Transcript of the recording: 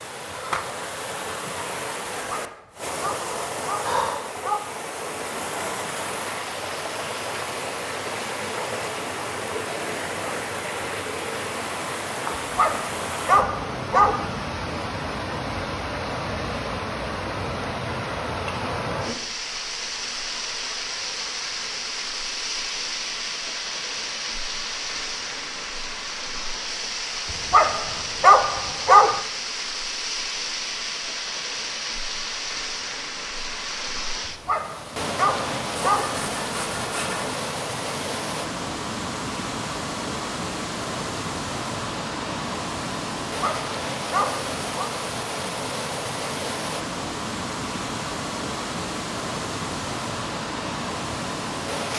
(no speech)